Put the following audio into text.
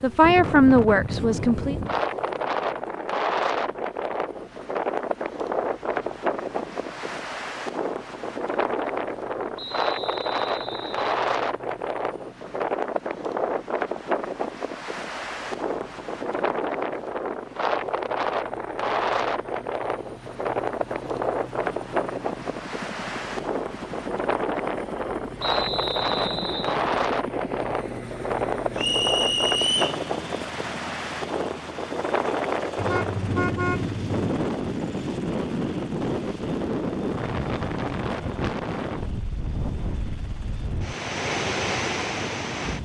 The fire from the works was completely...